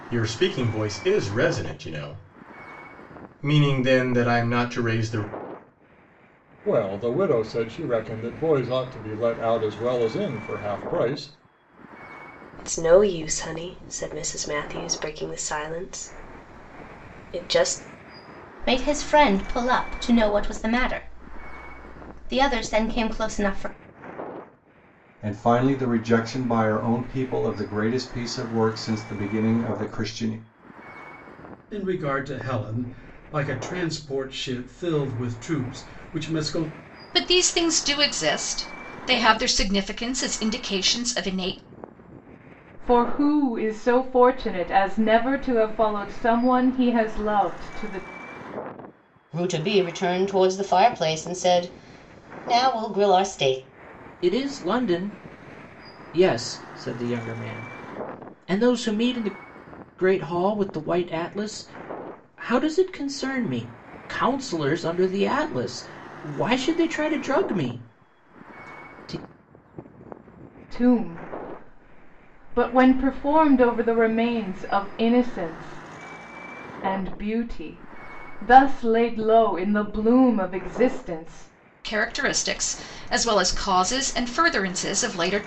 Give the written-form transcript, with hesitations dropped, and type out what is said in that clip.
Your speaking voice is resonant, you know. Meaning then that I am not to raise the... Well, the widow said she reckoned that boys ought to be let out as well as in for half price. It's no use, honey, said Mrs. Matthews, breaking the silence. It just made his friend pull up to know what was the matter. The others then came close enough for... And finally the rejection by our own people of the greatest piece of work since the beginning of the Christian... In regard to Helen, like a transport ship filled with troops, which must go... But these things do exist. They have their significance as indications of innate... For who is so fortunate as never to have followed someone he has loved to the... Rouletabille returned towards the fireplace and said, "Now we'll grill our steak." "It is London." "Yes," said the younger man. "And those who meet in the great hall with the white atlas, how does it concern me? Counselors under the atlas. Why should they try to drug me?" Tomb. But when performed over the remains of innocence and beauty, thus laid low in the bloom of existence, characteristics, as well as causes and furtherances of later